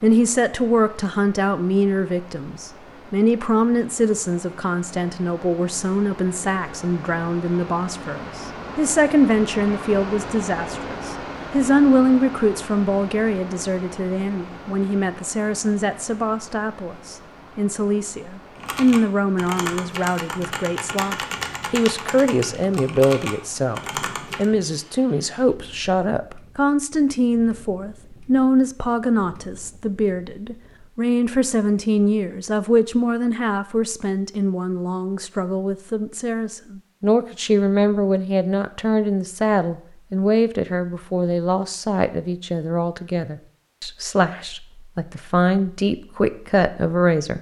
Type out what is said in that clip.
Then he set to work to hunt out meaner victims. Many prominent citizens of Constantinople were sewn up in sacks and drowned in the Bosphorus. His second venture in the field was disastrous. His unwilling recruits from Bulgaria deserted to the enemy when he met the Saracens at Sebastopol in Cilicia, and the Roman army was routed with great slaughter. He was courteous amiability itself, and Mrs. Toomey's hopes shot up. Constantine IV, known as Pogonatus the Bearded, reigned for 17 years, of which more than half were spent in one long struggle with the Saracen. Nor could she remember when he had not turned in the saddle and waved at her before they lost sight of each other altogether. Slash, like the fine, deep, quick cut of a razor.